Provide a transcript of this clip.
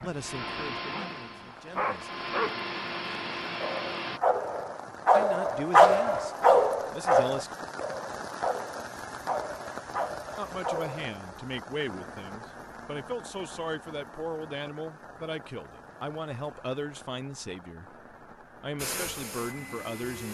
Let us encourage benevolence and gentleness. Why not do as he asks? Mrs. Ellis. Not much of a hand to make way with things, but I felt so sorry for that poor old animal that I killed it. I want to help others find the Savior. I am especially burdened for others in